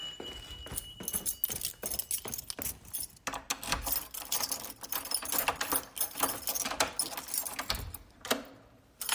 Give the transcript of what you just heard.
(no speech)